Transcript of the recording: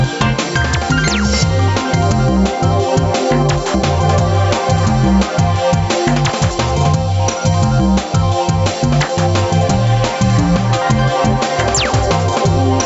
(no speech)